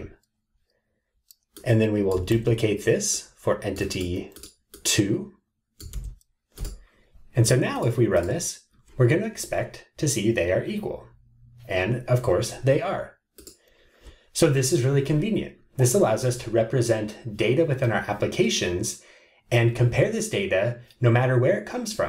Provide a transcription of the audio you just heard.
And then we will duplicate this for entity 2. And so now if we run this, we're going to expect to see they are equal. And of course they are. So this is really convenient. This allows us to represent data within our applications and compare this data no matter where it comes from.